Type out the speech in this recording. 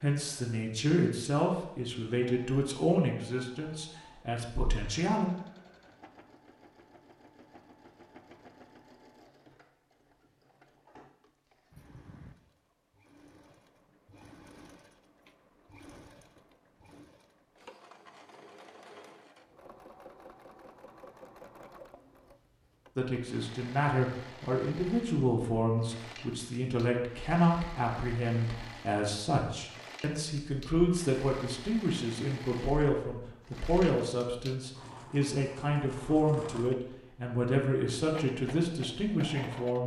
Hence, the nature itself is related to its own existence as potentiality. That exist in matter are individual forms which the intellect cannot apprehend as such. Hence he concludes that what distinguishes incorporeal from corporeal substance is a kind of form to it, and whatever is subject to this distinguishing form